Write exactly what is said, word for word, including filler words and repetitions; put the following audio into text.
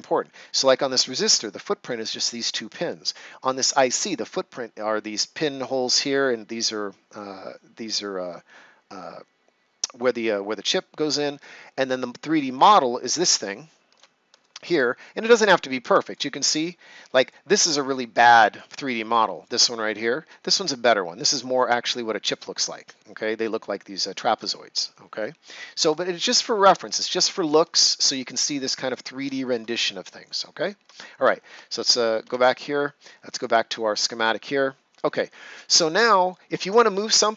important. So like on this resistor, the footprint is just these two pins. On this I C, the footprint are these pin holes here, and these are uh, these are uh, uh, where the uh, where the chip goes in, and then the three D model is this thing here, and it doesn't have to be perfect. You can see, like, this is a really bad three D model. This one right here, this one's a better one. This is more actually what a chip looks like. Okay, they look like these uh, trapezoids. Okay, so but it's just for reference. It's just for looks, so you can see this kind of three D rendition of things. Okay, all right. So let's uh, go back here. Let's go back to our schematic here. Okay, so now if you want to move something